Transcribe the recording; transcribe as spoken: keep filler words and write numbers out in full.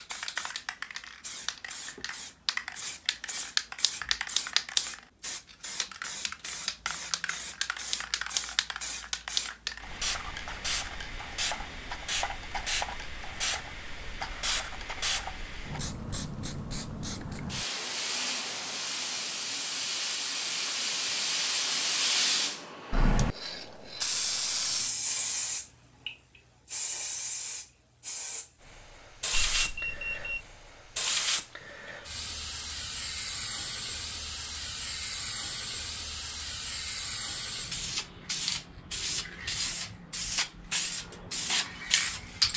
(no speech)